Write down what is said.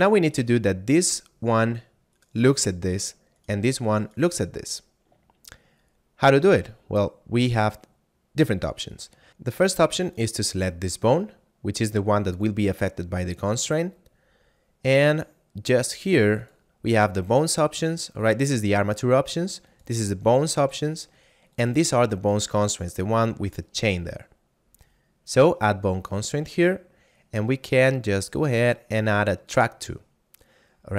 Now we need to do that this one looks at this and this one looks at this. How to do it? Well, we have different options. The first option is to select this bone, which is the one that will be affected by the constraint. And just here, we have the bones options. All right, this is the armature options. This is the bones options. And these are the bones constraints, the one with a chain there. So add bone constraint here, and we can just go ahead and add a track to. All right.